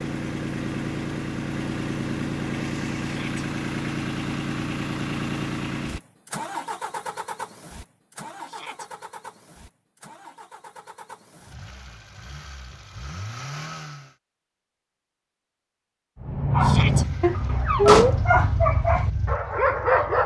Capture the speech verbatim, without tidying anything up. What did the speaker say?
Shit.